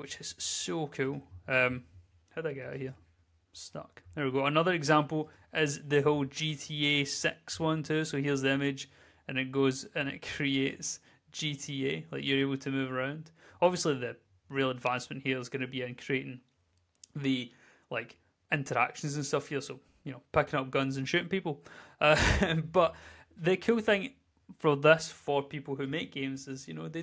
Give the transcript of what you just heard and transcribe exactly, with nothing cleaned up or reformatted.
which is so cool. Um, how do I get out of here? Stuck. There we go. Another example is the whole G T A six one too. So here's the image, and it goes and it creates G T A, like you're able to move around. Obviously the real advancement here is going to be in creating the like interactions and stuff here, so you know, picking up guns and shooting people. Uh, but the cool thing for this, for people who make games, is, you know, they